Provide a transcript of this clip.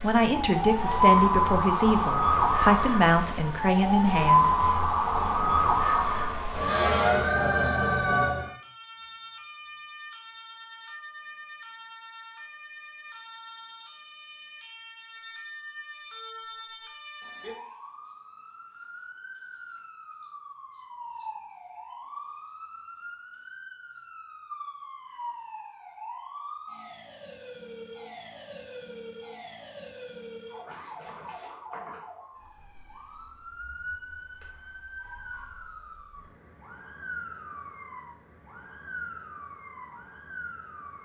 When I entered, Dick was standing before his easel, pipe in mouth and crayon in hand.